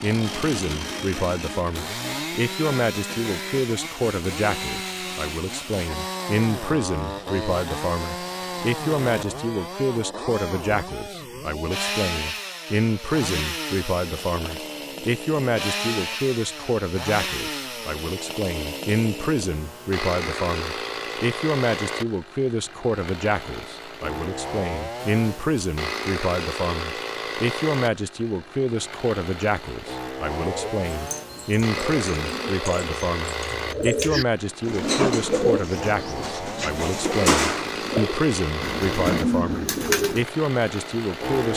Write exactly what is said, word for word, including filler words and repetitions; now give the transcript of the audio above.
"In prison," replied the farmer. "If your majesty will clear this court of the jackals, I will explain." "In prison," replied the farmer. "If your majesty will clear this court of the jackals, I will explain." "In prison," replied the farmer. "If your majesty will clear this court of the jackals, I will explain." "In prison," replied the farmer. "If your majesty will clear this court of the jackals, I will explain." "In prison," replied the farmer. "If your majesty will clear this court of the jackals, I will explain." "In prison," replied the farmer. "If your majesty will clear this court of the jackals, I will explain." "In prison," replied the farmer. "If your majesty will clear this